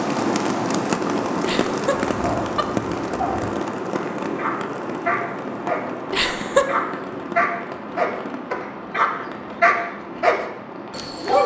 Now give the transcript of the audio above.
(no speech)